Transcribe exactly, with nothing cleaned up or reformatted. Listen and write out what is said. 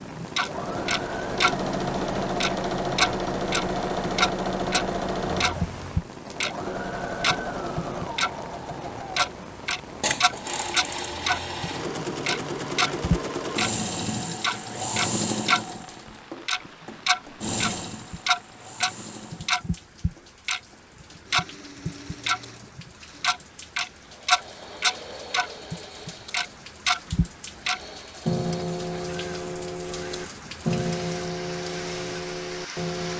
(no speech)